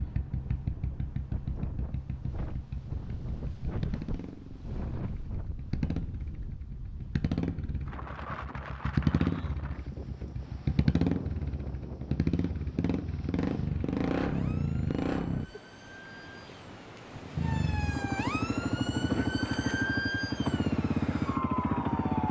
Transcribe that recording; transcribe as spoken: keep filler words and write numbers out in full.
(no speech)